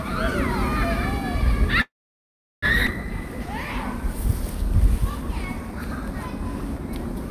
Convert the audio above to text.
(no speech)